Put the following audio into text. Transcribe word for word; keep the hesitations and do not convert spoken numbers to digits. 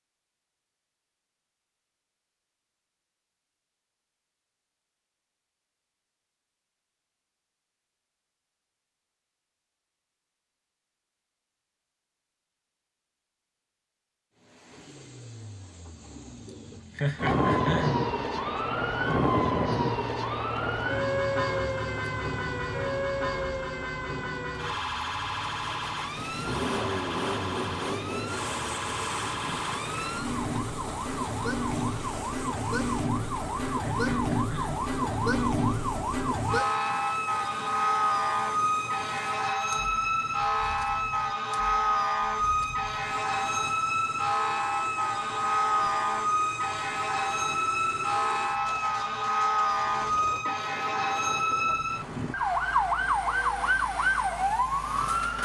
(no speech)